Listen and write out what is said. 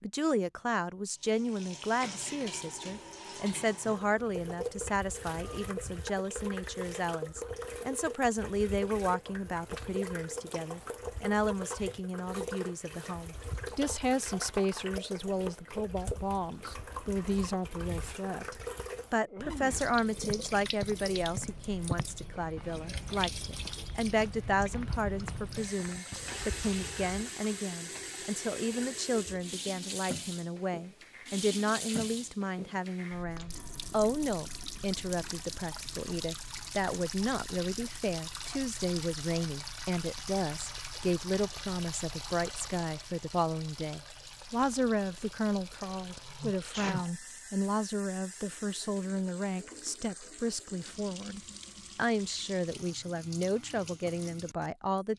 Julia Cloud was genuinely glad to see her sister, and said so heartily enough to satisfy even so jealous a nature as Ellen's. And so presently they were walking about the pretty rooms together, and Ellen was taking in all the beauties of the home. This has some spacers as well as the cobalt bombs, though these aren't the real threat. But Professor Armitage, like everybody else who came once to Cloudy Villa, liked it, and begged 1,000 pardons for presuming, but came again and again, until even the children began to like him in a way, and did not in the least mind having him around. "Oh, no," interrupted the practical Edith. "That would not really be fair. Tuesday was rainy, and at dusk gave little promise of a bright sky for the following day." Lazarev, the colonel called, with a frown, and Lazarev, the first soldier in the rank, stepped briskly forward. "I am sure that we shall have no trouble getting them to buy all the